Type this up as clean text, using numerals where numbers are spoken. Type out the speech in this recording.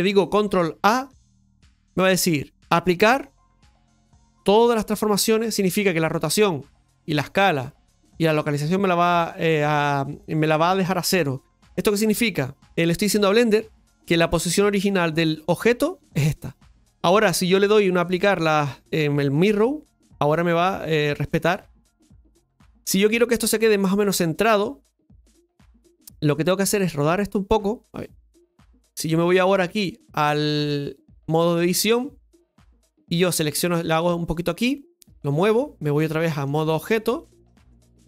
le digo control A, me va a decir aplicar todas las transformaciones. Significa que la rotación y la escala y la localización me la va a dejar a 0. ¿Esto qué significa? Le estoy diciendo a Blender que la posición original del objeto es esta. Ahora, si yo le doy una aplicar el mirror, ahora me va a respetar. Si yo quiero que esto se quede más o menos centrado, lo que tengo que hacer es rodar esto un poco. A ver. Si yo me voy ahora aquí al modo de edición y yo selecciono, le hago un poquito aquí, lo muevo, me voy otra vez a modo objeto